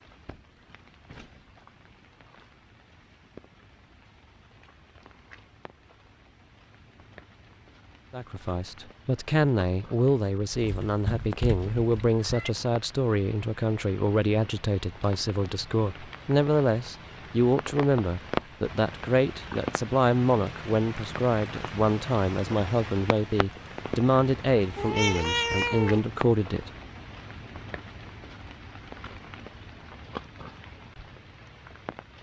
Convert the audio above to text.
Sacrificed. But will they receive an unhappy king who will bring such a sad story into a country already agitated by civil discord? Nevertheless, you ought to remember that that great, that sublime monarch, when proscribed at one time as my husband may be, demanded aid from England, and England accorded it.